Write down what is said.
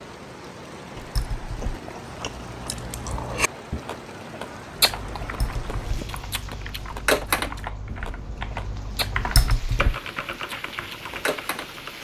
(no speech)